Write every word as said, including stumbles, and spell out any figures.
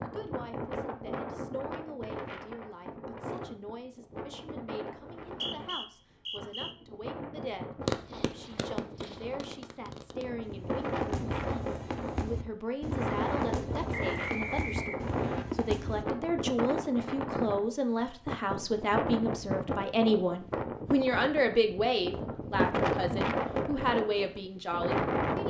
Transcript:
The good wife was in bed, snoring away for dear life, but such a noise as the fisherman made coming into the house was enough to wake the dead. Up she jumped, and there she sat staring and winking with her sons, and with her brains as addled as a duck's eggs in a thunderstorm. So they collected their jewels and a few clothes and left the house without being observed by anyone. "When you're under a big wave," laughed her cousin, who had a way of being jolly, "maybe